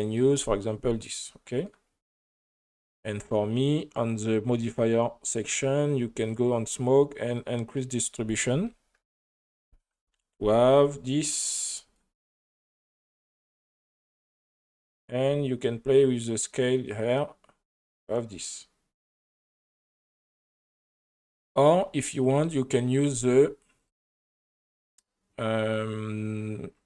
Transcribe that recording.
and use, for example, this. Okay. And for me, on the modifier section, you can go on smoke and increase distribution to have this. And you can play with the scale here of this. Or if you want, you can use the